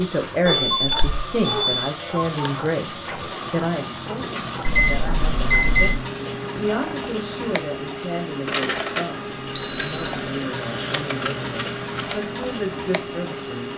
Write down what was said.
so arrogant as to think that I stand in grace, that I am fortunate, that I have the benefit. We ought to feel sure that we stand in the grace of God, not in the but for the good services